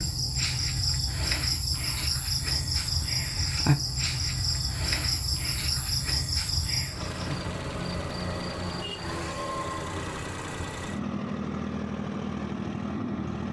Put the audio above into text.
(no speech)